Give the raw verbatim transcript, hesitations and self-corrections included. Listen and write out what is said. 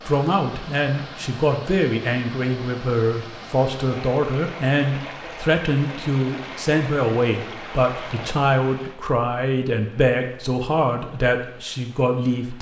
from out, and she got very angry with her foster daughter and threatened to send her away. But the child cried and begged so hard that she got leave